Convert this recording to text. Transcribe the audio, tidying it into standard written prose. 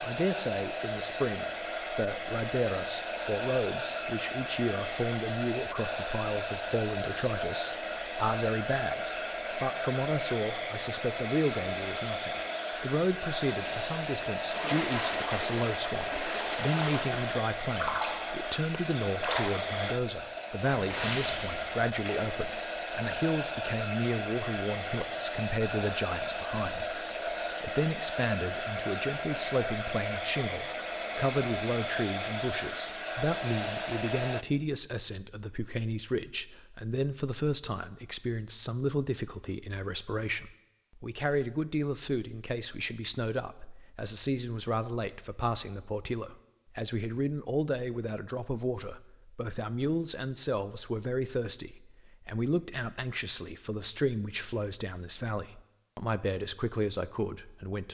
I dare say in the spring the laderas, or roads, which each year are formed anew across the piles of fallen detritus, are very bad, but from what I saw, I suspect the real danger is nothing. The road proceeded for some distance due east across a low swamp, then meeting the dry plain, it turned to the north towards Mendoza. The valley from this point gradually opened, and the hills became mere water-worn hillocks compared to the giants behind. It then expanded into a gently sloping plain of shingle, covered with low trees and bushes. About noon we began the tedious ascent of the Peuquenes Ridge, and then for the first time experienced some little difficulty in our respiration. We carried a good deal of food in case we should be snowed up, as the season was rather late for passing the Portillo. As we had ridden all day without a drop of water, both our mules and selves were very thirsty, and we looked out anxiously for the stream which flows down this valley. I got my bed as quickly as I could and went